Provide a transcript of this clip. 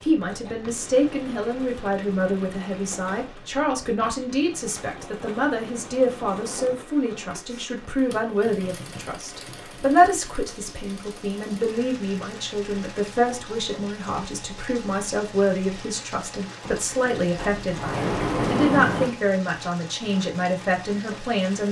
He might have been mistaken, Helen, replied her mother with a heavy sigh. Charles could not indeed suspect that the mother his dear father so fully trusted should prove unworthy of the trust. But let us quit this painful theme, and believe me, my children, that the first wish of my heart is to prove myself worthy of his trust, but slightly affected by it. I did not think very much on the change it might effect in her plans, and